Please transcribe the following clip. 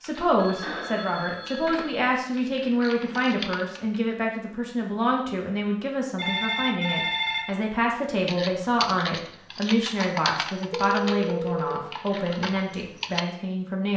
"Suppose," said Robert, "suppose we asked to be taken where we could find a purse, and give it back to the person it belonged to, and they would give us something for finding it." As they passed the table, they saw on it a missionary box with its bottom label torn off, open and empty, bags hanging from nails.